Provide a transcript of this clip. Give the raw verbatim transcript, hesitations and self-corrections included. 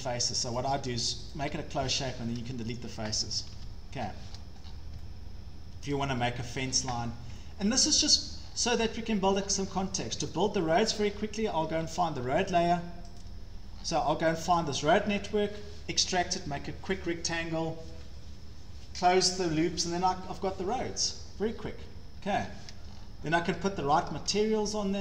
faces. So what I do is make it a closed shape and then you can delete the faces. Okay. If you want to make a fence line. And this is just so that we can build some context. To build the roads very quickly, I'll go and find the road layer. So I'll go and find this road network, extract it, make a quick rectangle, close the loops, and then I've got the roads. Very quick. Okay. Then I can put the right materials on there.